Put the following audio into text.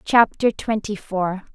Chapter 24.